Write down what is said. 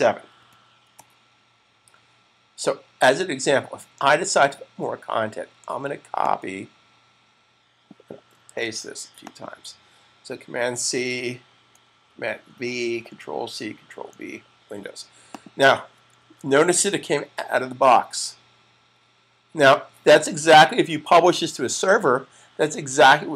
7. So as an example, if I decide to put more content, I'm going to copy, paste this a few times. So Command C, Command V, Control C, Control V, Windows. Now, notice that it came out of the box. Now, that's exactly, if you publish this to a server, that's exactly what